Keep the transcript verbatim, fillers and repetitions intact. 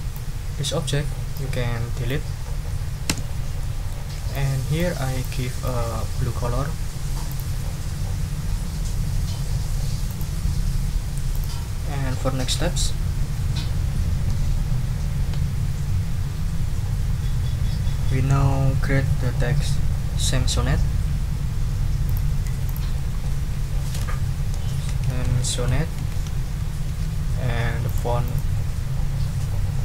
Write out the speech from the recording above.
this object you can delete, and here I give a blue color. And for next steps, we now create the text Samsonite. Samsonite, and the font